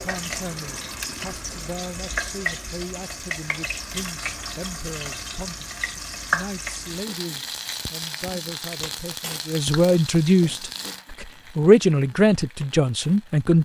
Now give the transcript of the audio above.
Concerning hath to bear not through the play acted in which kings, emperors, pontiffs, knights, ladies, and divers other personages were introduced, originally granted to Johnson and